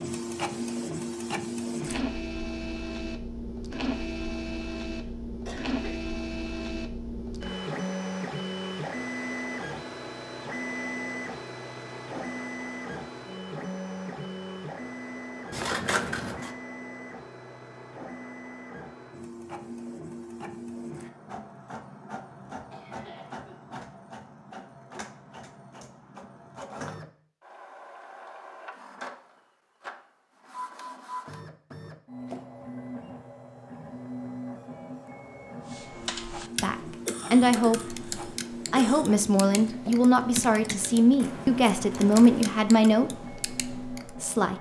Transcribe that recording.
And I hope, Miss Moreland, you will not be sorry to see me. You guessed it the moment you had my note. Sly